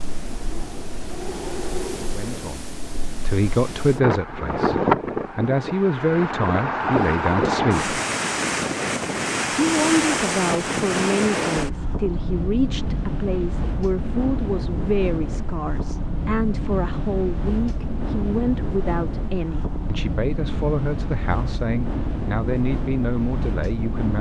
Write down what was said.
Went on till he got to a desert place, and as he was very tired, he lay down to sleep. He wandered about for many days till he reached a place where food was very scarce, and for a whole week he went without any. She bade us follow her to the house, saying, "Now there need be no more delay, you can